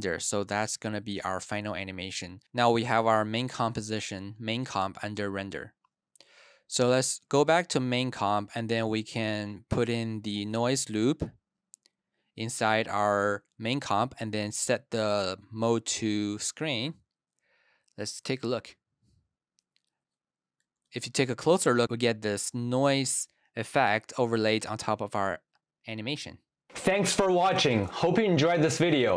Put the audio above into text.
So that's going to be our final animation. Now we have our main composition, main comp under render. So let's go back to main comp, and then we can put in the noise loop inside our main comp and then set the mode to screen. Let's take a look. If you take a closer look, we get this noise effect overlaid on top of our animation. Thanks for watching. Hope you enjoyed this video.